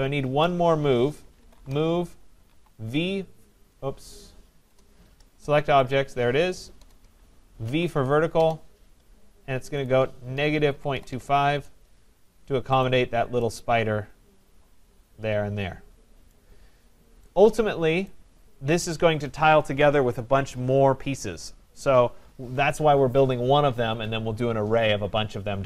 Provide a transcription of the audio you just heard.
So I need one more move. Move V, oops, select objects, there it is. V for vertical, and it's going to go negative 0.25 to accommodate that little spider there and there. Ultimately, this is going to tile together with a bunch more pieces. So that's why we're building one of them, and then we'll do an array of a bunch of them